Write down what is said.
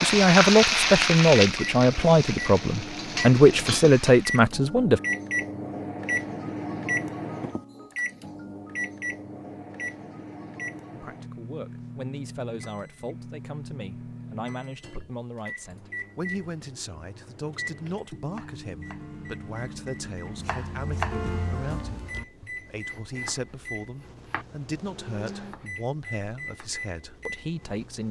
You see, I have a lot of special knowledge which I apply to the problem, and which facilitates matters wonderfully. Practical work. When these fellows are at fault, they come to me, and I manage to put them on the right scent. When he went inside, the dogs did not bark at him, but wagged their tails quite amicably around him, ate what he set before them, and did not hurt one hair of his head. What he takes in